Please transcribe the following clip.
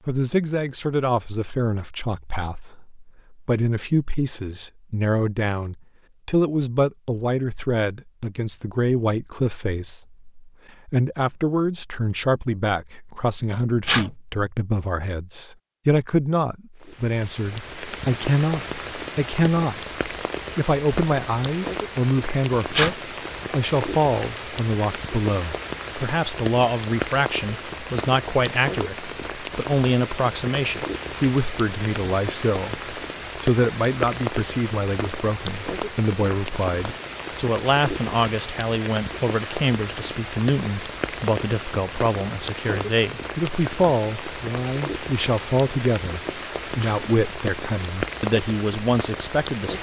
For the zigzag started off as a fair enough chalk path, but in a few paces narrowed down till it was but a wider thread against the grey-white cliff face, and afterwards turned sharply back, crossing 100 feet direct above our heads. Yet I could not, but answered, I cannot. If I open my eyes or move hand or foot, I shall fall on the rocks below. Perhaps the law of refraction was not quite accurate, but only an approximation. He whispered to me to lie still, so that it might not be perceived my leg was broken, and the boy replied. So at last in August Halley went over to Cambridge to speak to Newton about the difficult problem and secure his aid. But if we fall, why, we shall fall together and outwit their cunning. That he was once expected to